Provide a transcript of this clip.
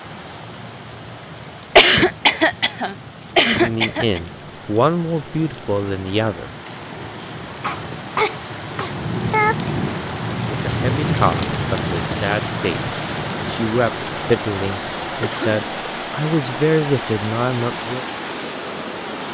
Coming in, one more beautiful than the other. With a heavy heart of her sad fate, she wept bitterly and said, "I was very wicked, and I am not